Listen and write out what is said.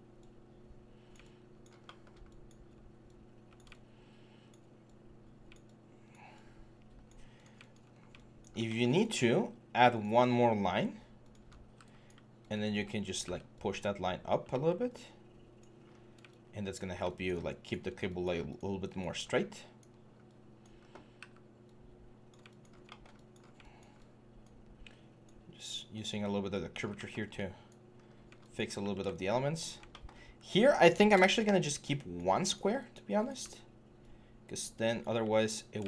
If you need to, add one more line, and then you can just like push that line up a little bit, and that's gonna help you like keep the cable a little bit more straight. Just using a little bit of the curvature here to fix a little bit of the elements. Here, I think I'm actually gonna just keep one square, to be honest, because then otherwise it